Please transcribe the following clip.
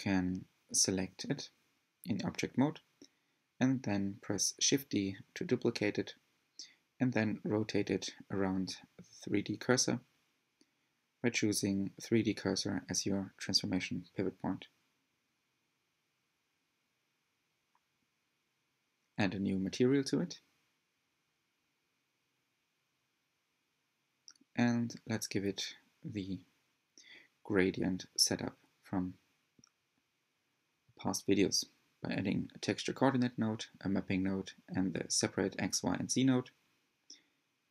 can select it in object mode and then press Shift-D to duplicate it and then rotate it around the 3D cursor by choosing 3D cursor as your transformation pivot point. Add a new material to it. And let's give it the gradient setup from past videos by adding a texture coordinate node, a mapping node, and the separate X, Y, and Z node.